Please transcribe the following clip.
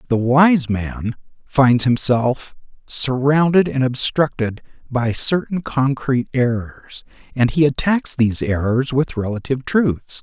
The wise man finds himself surrounded and obstructed by certain concrete errors, and he attacks these errors with relative truths.